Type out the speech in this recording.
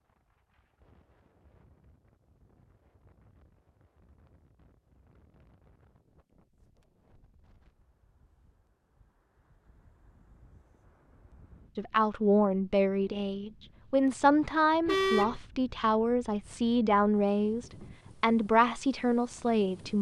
Of outworn buried age, when sometime lofty towers I see down raised, and brass eternal slave to